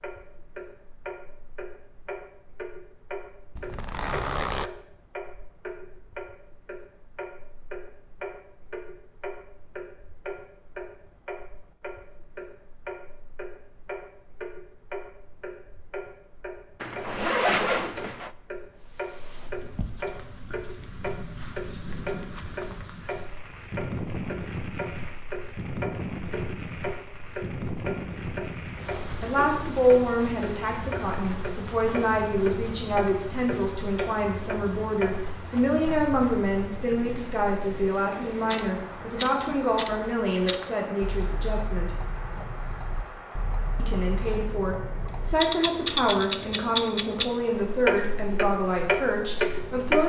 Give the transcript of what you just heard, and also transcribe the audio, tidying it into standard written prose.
At last the bollworm had attacked the cotton, the poison ivy was reaching out its tendrils to entwine the summer border. The millionaire lumberman, thinly disguised as the Alaskan miner, was about to engulf our Millie and upset nature's adjustment. Eaten and paid for. Cypher had the power, in common with Napoleon III and the goggle-eyed Perch, of throwing